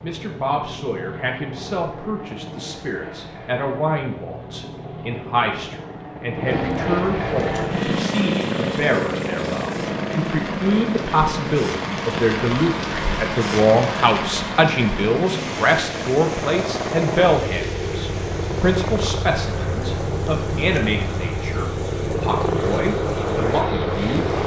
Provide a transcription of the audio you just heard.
Mr. Bob Sawyer had himself purchased the spirits at a wine vaults in High Street, and had returned home, seeing the bearer thereof, to preclude the possibility of their delivery at the wrong house, punching bills, brass door plates, and bell handles, principal specimens of animated nature, potboy, the mutton ewe,